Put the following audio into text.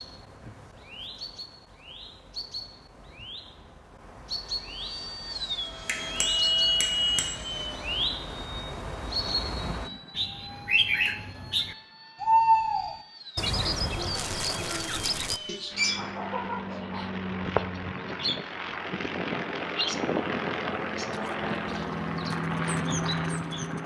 (no speech)